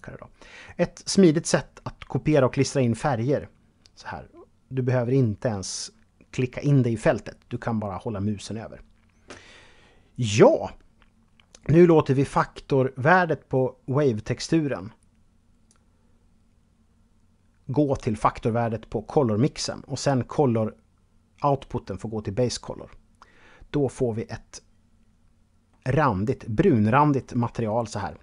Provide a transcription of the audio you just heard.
Ett smidigt sätt att kopiera och klistra in färger. Så här. Du behöver inte ens klicka in det i fältet. Du kan bara hålla musen över. Ja, nu låter vi faktorvärdet på wave-texturen gå till faktorvärdet på color-mixen. Och sen color-outputen får gå till base-color. Då får vi ett randigt, brunrandigt material så här.